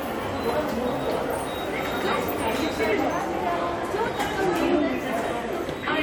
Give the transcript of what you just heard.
(no speech)